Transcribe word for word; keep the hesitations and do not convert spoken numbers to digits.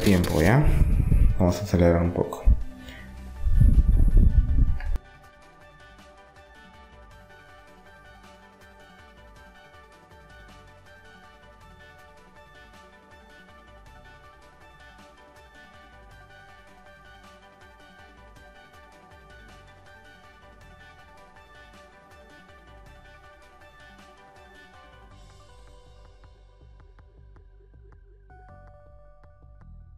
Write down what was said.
tiempo, ¿ya? Vamos a acelerar un poco.